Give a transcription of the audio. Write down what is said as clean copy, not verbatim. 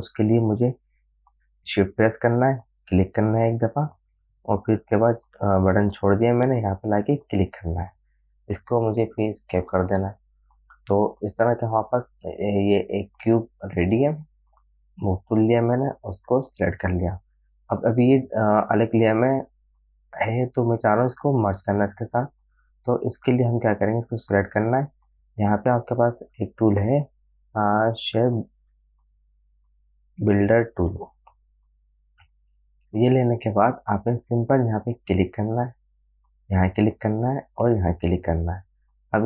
उसके लिए मुझे शिफ्ट प्रेस करना है, क्लिक करना है एक दफ़ा और फिर इसके बाद बटन छोड़ दिया मैंने, यहाँ पे लाके क्लिक करना है, इसको मुझे फिर एस्केप कर देना है। तो इस तरह के हमारे पास ये एक क्यूब रेडी है। मूव टूल लिया मैंने, उसको सिलेक्ट कर लिया। अब अभी ये अलग लेयर में है तो मैं चाह रहा हूँ इसको मर्ज करना इसके साथ। तो इसके लिए हम क्या करेंगे, इसको सिलेक्ट करना है। यहाँ पे आपके पास एक टूल है शेप बिल्डर टूल, ये लेने के बाद आपने सिंपल यहाँ पे क्लिक करना है, यहाँ क्लिक करना है और यहाँ क्लिक करना है। अब